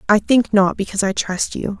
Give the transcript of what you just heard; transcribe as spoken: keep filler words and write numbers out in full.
I think not, because I trust you.